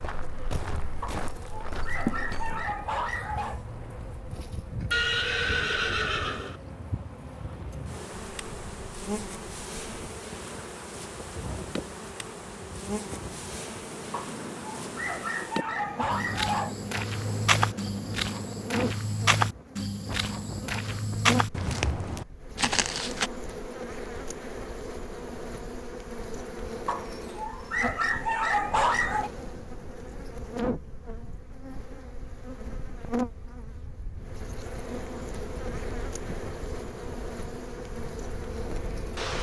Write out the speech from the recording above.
(no speech)